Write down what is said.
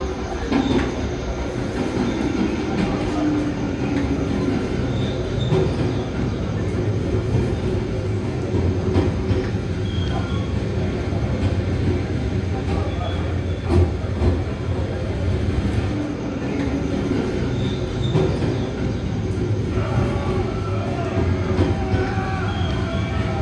(no speech)